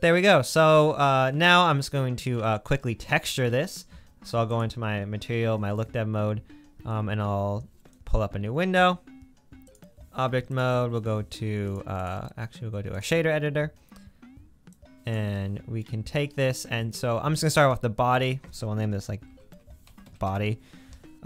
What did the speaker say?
there we go. So now I'm just going to quickly texture this. So I'll go into my material, my look dev mode, and I'll pull up a new window. Object mode, we'll go to, actually we'll go to our shader editor. And we can take this, and so I'm just gonna start off the body. So we'll name this like body.